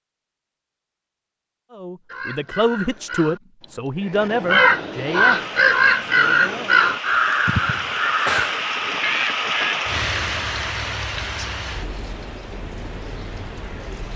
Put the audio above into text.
Oh, with a clove hitched to it, so he done ever. J.F.